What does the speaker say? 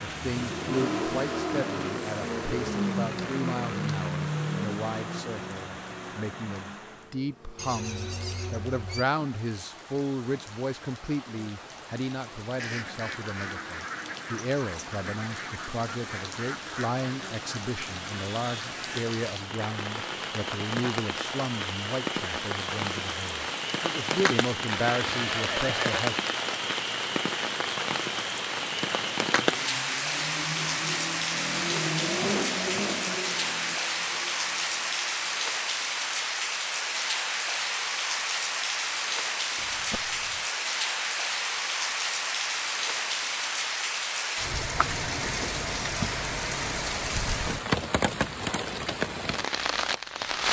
Things flew quite steadily at a pace of about 3 miles an hour in a wide circle, making a deep hum that would have drowned his full, rich voice completely had he not provided himself with a megaphone. The Aero Club announced the project of a great flying exhibition on the large area of ground that the removal of slums in Whitechapel was going to deserve. It was really most embarrassing to a press that has